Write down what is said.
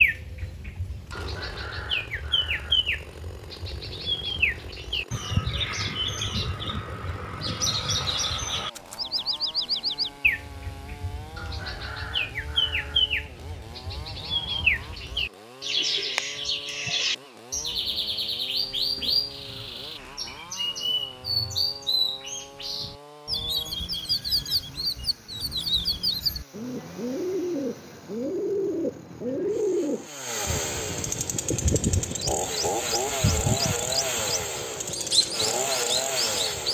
(no speech)